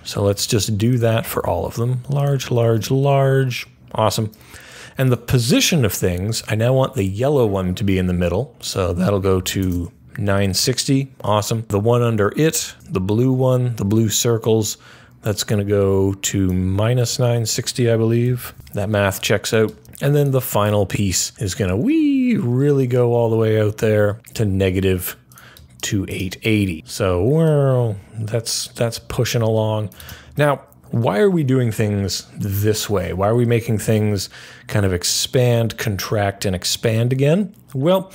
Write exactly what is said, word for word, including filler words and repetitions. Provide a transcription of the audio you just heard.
So let's just do that for all of them. Large, large, large. Awesome. And the position of things, I now want the yellow one to be in the middle. So that'll go to nine sixty. Awesome. The one under it, the blue one, the blue circles, that's going to go to minus nine sixty, I believe. That math checks out. And then the final piece is going to wee really go all the way out there to negative to eight eighty. So well, that's that's pushing along. Now, why are we doing things this way? Why are we making things kind of expand, contract, and expand again? Well,